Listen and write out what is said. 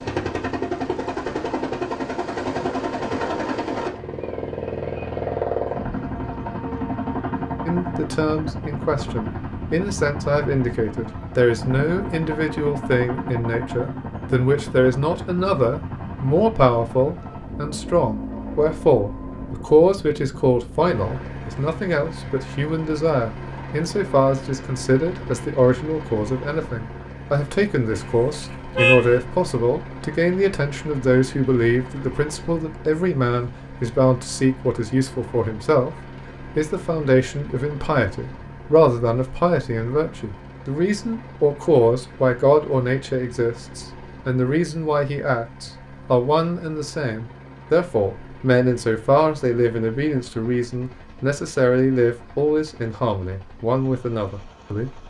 In the terms in question, in the sense I have indicated, there is no individual thing in nature than which there is not another more powerful and strong. Wherefore, the cause which is called final is nothing else but human desire, insofar as it is considered as the original cause of anything. I have taken this course, in order, if possible, to gain the attention of those who believe that the principle that every man is bound to seek what is useful for himself is the foundation of impiety, rather than of piety and virtue. The reason or cause why God or nature exists, and the reason why he acts, are one and the same. Therefore, men, in so far as they live in obedience to reason, necessarily live always in harmony, one with another.